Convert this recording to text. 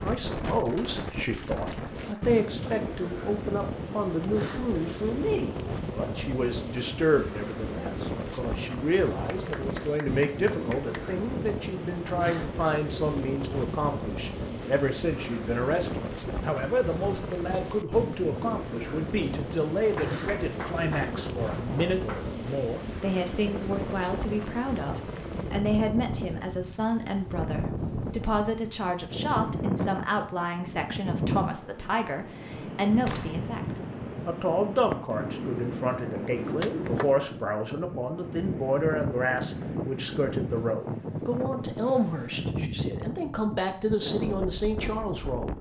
I suppose, she thought, that they expect to open up the fund of new clues through me. But she was disturbed nevertheless, because she realized that it was going to make difficult a thing that she'd been trying to find some means to accomplish ever since she'd been arrested. However, the most the lad could hope to accomplish would be to delay the dreaded climax for a minute or more. They had things worthwhile to be proud of, and they had met him as a son and brother. Deposit a charge of shot in some outlying section of Thomas the Tiger, and note the effect. A tall dog-cart stood in front of the gateway, the horse browsing upon the thin border of grass which skirted the road. Go on to Elmhurst, she said, and then come back to the city on the St. Charles Road.